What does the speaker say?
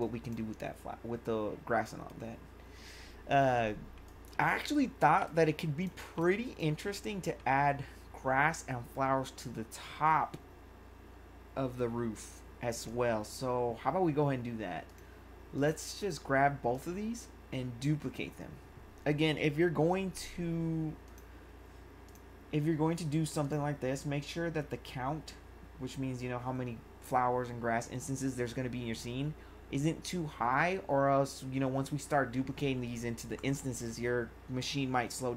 what we can do with that with the grass and all that. I actually thought that it could be pretty interesting to add grass and flowers to the top of the roof as well. So how about we go ahead and do that? Let's just grab both of these and duplicate them. Again, if you're going to do something like this, make sure that the count, which means, you know, how many flowers and grass instances there's going to be in your scene, isn't too high, or else, you know, once we start duplicating these into the instances, your machine might slow